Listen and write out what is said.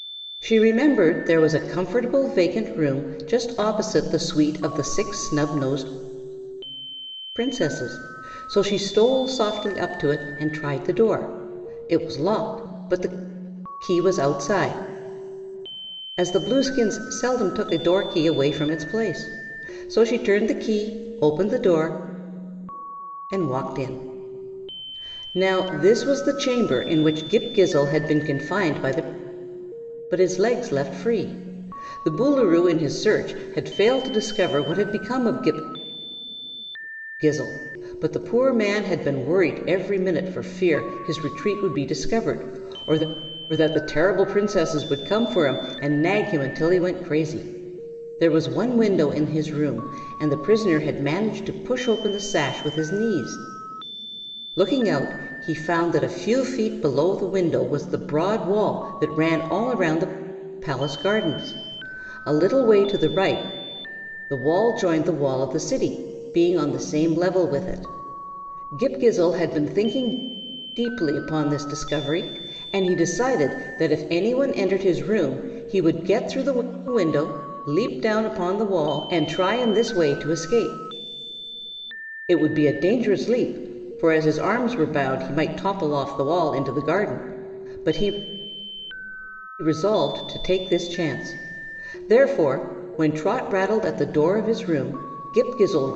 She remembered there was a comfortable vacant room just opposite the suite of the 6 snub-nosed princesses, so she stole softly up to it and tried the door. It was locked, but the key was outside, as the Blueskins seldom took a door key away from its place. So she turned the key, opened the door, and walked in. Now, this was the chamber in which Ghip Ghisill had been confined by but his legs left free. The Boolooroo in his search had failed to discover what had become of Ghip Ghisill, but the poor man had been worried every minute for fear his retreat would be discovered, or that the terrible princesses would come for him and nag him until he went crazy. There was one window in his room, and the prisoner had managed to push open the sash with his knees. Looking out, he found that a few feet below the window was the broad wall that ran all around the palace gardens. A little way to the right, the wall joined the wall of the city, being on the same level with it. Ghip Ghisill had been thinking deeply upon this discovery, and he decided that if anyone entered his room, he would get through the window, leap down upon the wall, and try in this way to escape. It would be a dangerous leap, for as his arms were bound, he might topple off the wall into the garden. But he resolved to take this chance. Therefore, when Trot rattled at the door of his room, Ghip Ghisill